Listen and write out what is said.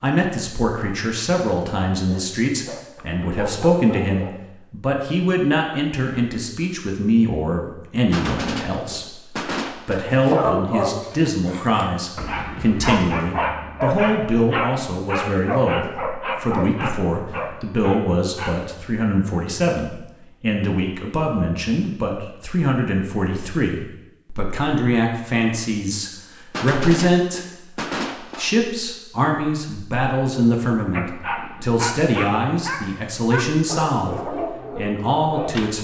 I met this poor creature several times in the streets, and would have spoken to him, but he would not enter into speech with me or anyone else, but held on his dismal cries continually. The whole bill also was very low. For the week before, the bill was but $347, and the week above mentioned but $343. But Kondriak fancies represent ships, armies, battles in the firmament, till steady eyes the exhalation solve, and all to its